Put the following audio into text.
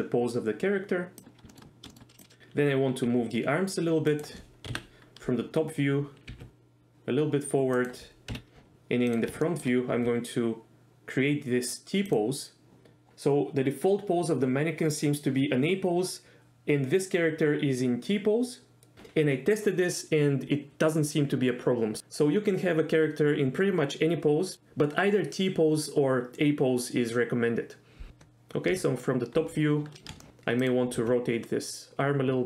the pose of the character. Then I want to move the arms a little bit from the top view, a little bit forward. And in the front view, I'm going to create this T-pose. So the default pose of the mannequin seems to be an A pose, and this character is in T-pose. And I tested this and it doesn't seem to be a problem. So you can have a character in pretty much any pose, but either T-pose or A pose is recommended. Okay, so from the top view, I may want to rotate this arm a little